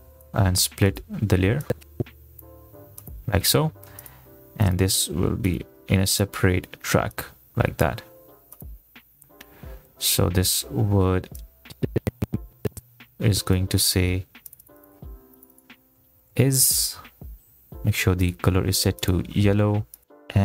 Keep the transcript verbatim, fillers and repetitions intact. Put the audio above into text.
and split the layer like so, and this will be in a separate track like that. So this word is going to say is, make sure the color is set to yellow,